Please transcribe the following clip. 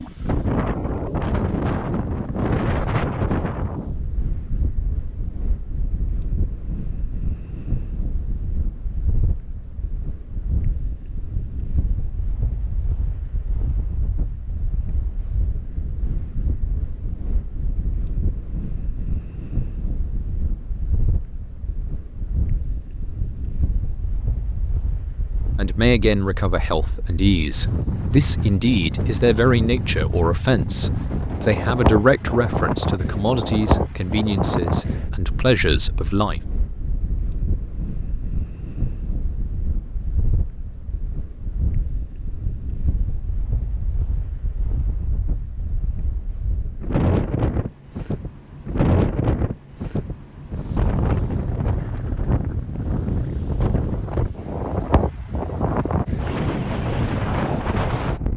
and may again recover health and ease. This indeed is their very nature or offence. They have a direct reference to the commodities, conveniences, and pleasures of life.